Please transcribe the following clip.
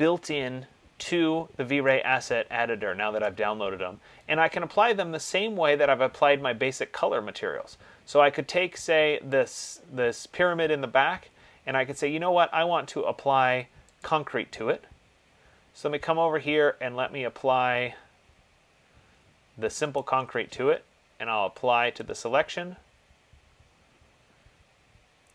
built in to the V-Ray asset editor now that I've downloaded them. And I can apply them the same way that I've applied my basic color materials. So I could take, say, this pyramid in the back, and I could say, you know what, I want to apply concrete to it. So let me come over here and let me apply the simple concrete to it, and I'll apply to the selection.